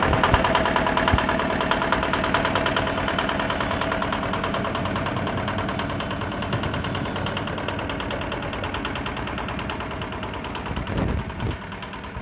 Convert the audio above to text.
(no speech)